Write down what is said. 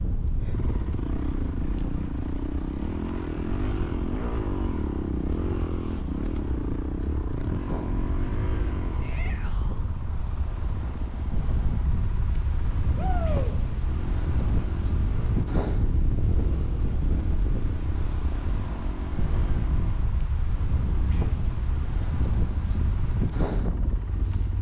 (no speech)